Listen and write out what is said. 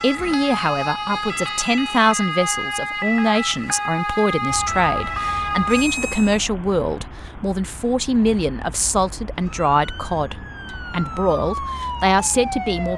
Every year, however, upwards of 10,000 vessels of all nations are employed in this trade and bring into the commercial world more than 40 million of salted and dried cod. And broiled, they are said to be more